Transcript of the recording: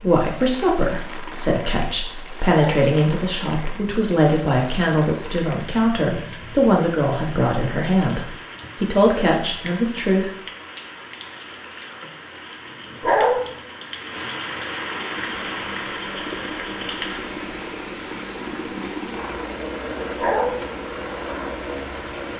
"Why, for supper," said Ketch, penetrating into the shop, which was lighted by a candle that stood on the counter, the one the girl had brought in her hand. He told Ketch, and with truth.